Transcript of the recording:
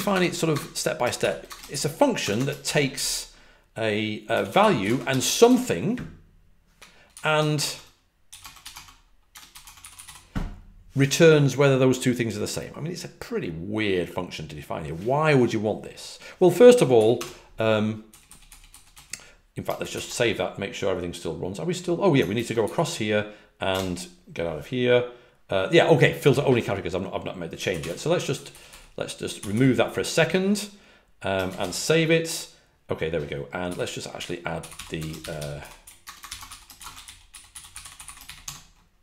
Define it sort of step by step. It's a function that takes a value and something and returns whether those two things are the same. I mean, it's a pretty weird function to define here. Why would you want this? Well, first of all, in fact, let's just save that, make sure everything still runs. Are we still? Oh yeah, we need to go across here and get out of here. Yeah, okay, filter only categories. I've not made the change yet. So let's just remove that for a second and save it. Okay, there we go. And let's just actually add the